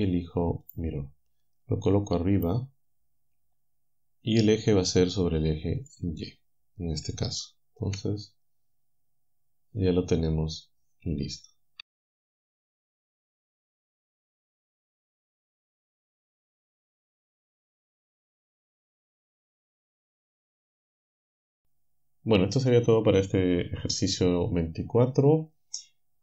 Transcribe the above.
elijo mirror. Lo coloco arriba y el eje va a ser sobre el eje Y, en este caso. Entonces, ya lo tenemos listo. Bueno, esto sería todo para este ejercicio 24.